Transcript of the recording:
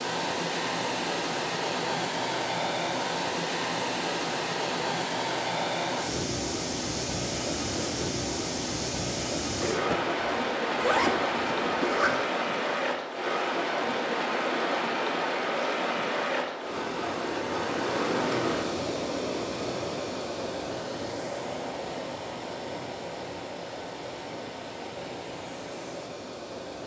(no speech)